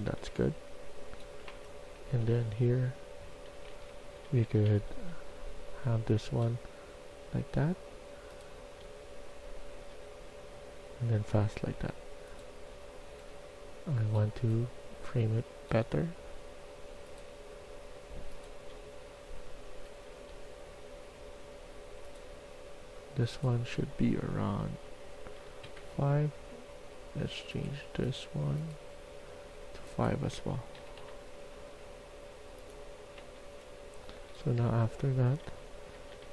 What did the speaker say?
That's good. And then here we could have this one like that, and then fast like that. I want to frame it better. This one should be around 5. Let's change this one to 5 as well. So now after that,